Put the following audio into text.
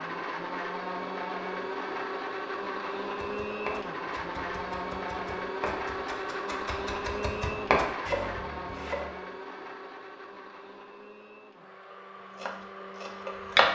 (no speech)